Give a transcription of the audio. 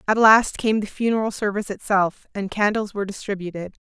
At last came the funeral service itself, and candles were distributed.